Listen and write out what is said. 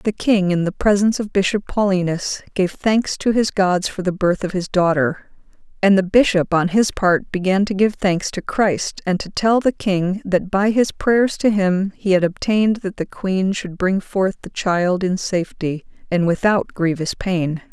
The king, in the presence of Bishop Paulinus, gave thanks to his gods for the birth of his daughter. And the bishop, on his part, began to give thanks to Christ, and to tell the king that by his prayers to him he had obtained that the queen should bring forth the child in safety, and without grievous pain.